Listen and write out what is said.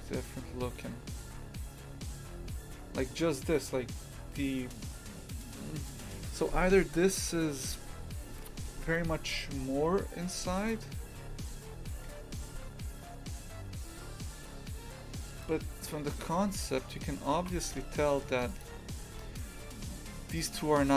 different looking. Like just this, like the... So either this is very much more inside, but from the concept you can obviously tell that these two are not